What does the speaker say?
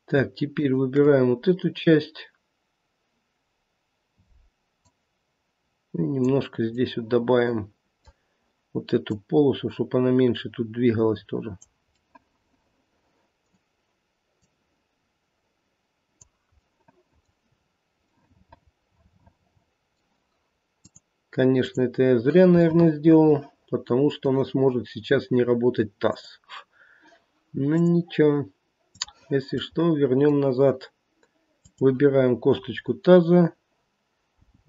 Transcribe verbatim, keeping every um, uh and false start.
Так, теперь выбираем вот эту часть. И немножко здесь вот добавим вот эту полосу, чтобы она меньше тут двигалась тоже. Конечно, это я зря, наверное, сделал, потому что у нас может сейчас не работать таз. Ну ничего. Если что, вернем назад. Выбираем косточку таза.